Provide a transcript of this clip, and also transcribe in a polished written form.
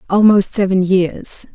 Almost 7 years.